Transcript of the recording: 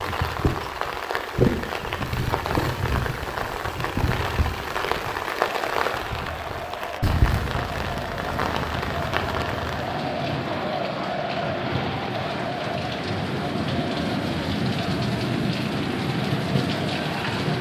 (no speech)